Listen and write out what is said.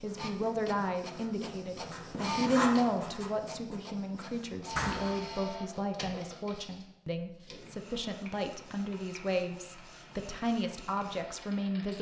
His bewildered eyes indicated that he didn't know to what superhuman creatures he owed both his life and misfortune. Sufficient light under these waves, the tiniest objects remain visible.